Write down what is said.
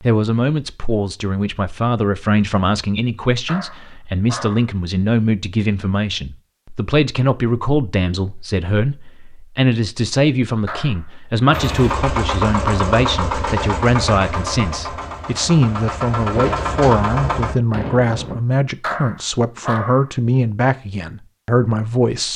There was a moment's pause during which my father refrained from asking any questions, and Mr. Lincoln was in no mood to give information. "The pledge cannot be recalled, damsel," said Herne, "and it is to save you from the king, as much as to accomplish his own preservation, that your grandsire consents." It seemed that from her white forearm within my grasp a magic current swept from her to me and back again. I heard my voice